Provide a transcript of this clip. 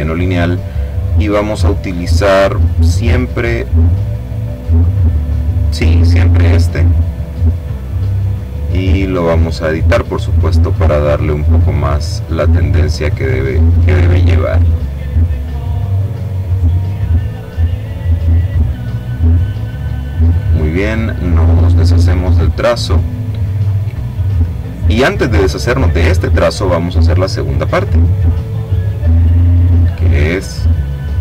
plano lineal, y vamos a utilizar siempre este, y lo vamos a editar, por supuesto, para darle un poco más la tendencia que debe llevar. Muy bien, nos deshacemos del trazo, y antes de deshacernos de este trazo vamos a hacer la segunda parte, que es